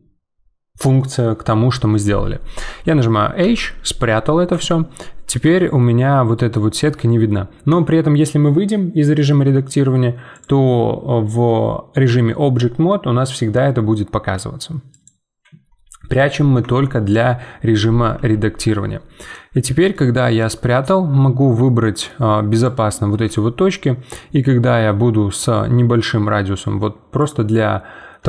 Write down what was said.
функция к тому, что мы сделали. Я нажимаю H, спрятал это все. Теперь у меня вот эта вот сетка не видна. Но при этом, если мы выйдем из режима редактирования, то в режиме Object Mode у нас всегда это будет показываться. Прячем мы только для режима редактирования. И теперь, когда я спрятал, могу выбрать безопасно вот эти вот точки. И когда я буду с небольшим радиусом, вот просто для